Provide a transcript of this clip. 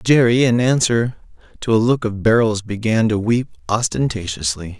Jerry, in answer to a look of Barrels, began to weep ostentatiously.